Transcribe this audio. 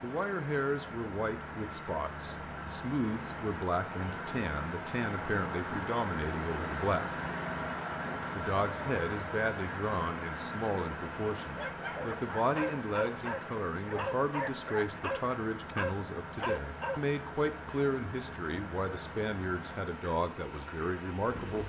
The wire hairs were white with spots. The smooths were black and tan, the tan apparently predominating over the black. The dog's head is badly drawn and small in proportion, but the body and legs and coloring would hardly disgrace the Totteridge kennels of today. It made quite clear in history why the Spaniards had a dog that was very remarkable